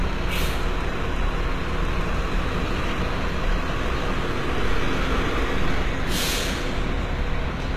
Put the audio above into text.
(no speech)